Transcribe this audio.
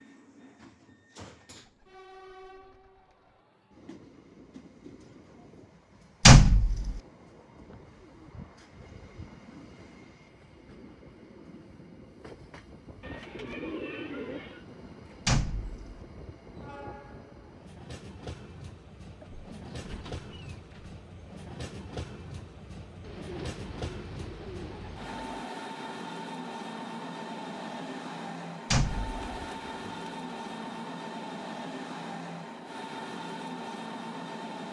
(no speech)